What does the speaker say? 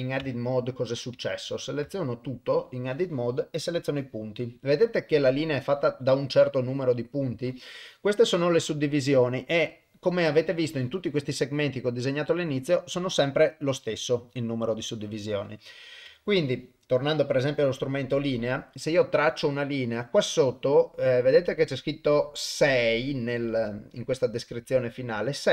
In Edit Mode cosa è successo? Seleziono tutto in Edit Mode e seleziono i punti. Vedete che la linea è fatta da un certo numero di punti? Queste sono le suddivisioni e come avete visto in tutti questi segmenti che ho disegnato all'inizio sono sempre lo stesso il numero di suddivisioni. Quindi tornando per esempio allo strumento linea, se io traccio una linea qua sotto vedete che c'è scritto 6 in questa descrizione finale, 6